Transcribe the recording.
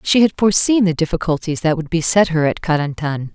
She had foreseen the difficulties that would beset her at Carantan.